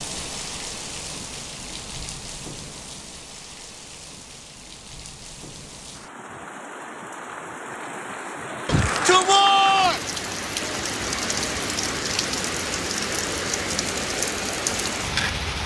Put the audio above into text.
(no speech)